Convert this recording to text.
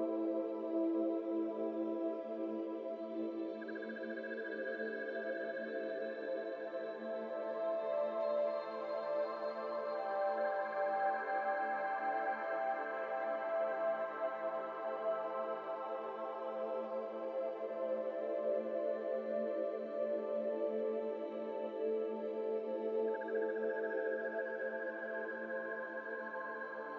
(no speech)